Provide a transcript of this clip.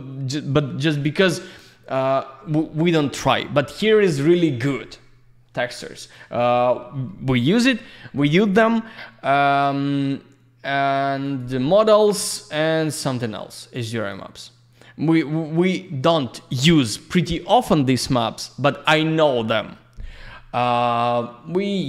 just because we don't try. But here is really good textures. We use them, and the models and something else is URI maps. We don't use pretty often these maps, but I know them. We